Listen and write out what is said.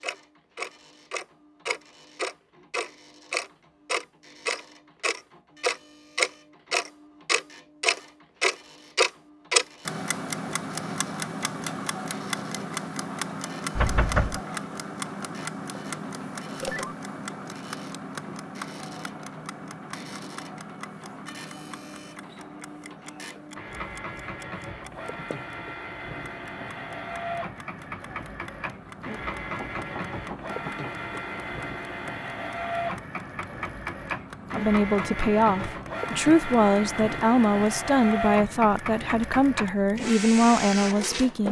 Been able to pay off. The truth was that Alma was stunned by a thought that had come to her even while Anna was speaking.